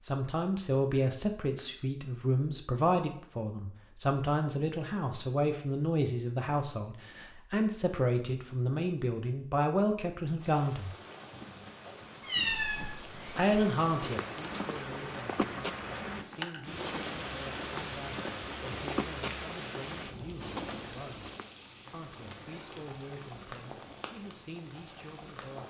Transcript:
Sometimes there will be a separate suite of rooms provided for them, sometimes a little house away from the noises of the household, and separated from the main building by a well kept little garden. Hale and hearty, After 3 years and 10, he has seen these children grow up